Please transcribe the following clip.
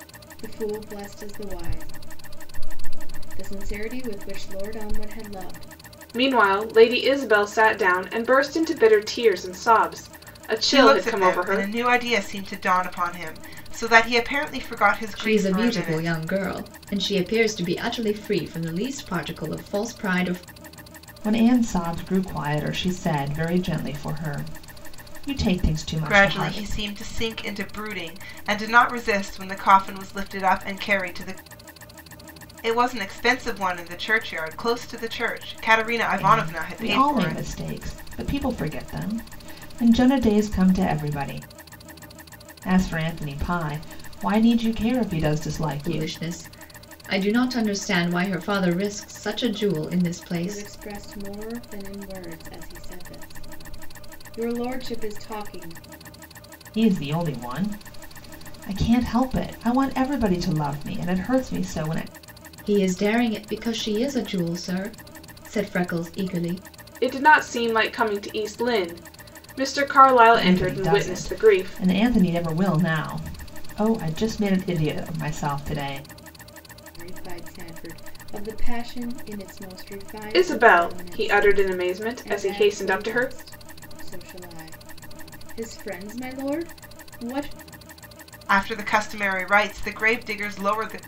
The fool blessed as the wise. The sincerity with which Lord Elmwood had loved. Meanwhile, Lady Isabel sat down and burst into bitter tears and sobs. A chill had come over her, and a new idea seemed to dawn upon him, so that he apparently forgot his grief. She is a beautiful young girl, and she appears to be utterly free from the least particle of false pride or... When Anne's sobs grew quieter, she said, very gently for her, "You take things too much to heart." Gradually he seemed to sink into brooding, and did not resist when the coffin was lifted up and carried to the... It was an expensive one in the churchyard, close to the church. Katerina Ivanovna had paid for it. We all make mistakes, but people forget them. And Jonah days come to everybody. As for Anthony Pye, why need you care if he does dislike you? Foolishness. I do not understand why her father risks such a jewel in this place. He expressed more than in words as he said this. Your lordship is talking. He is the only one. I can't help it. I want everybody to love me, and it hurts me so when it... He is daring it because she is a jewel, sir, said Freckles eagerly. It did not seem like coming to East Lynne. Mr. Carlyle entered and witnessed the grief. And Anthony never will now. Oh, I just made an idiot of myself today, replied Sandford, of the passion in its most refined... Isabel, he uttered in amazement as he hastened up to her. So shall I. His friends, my lord? What? After the customary rites, the grave diggers lowered the...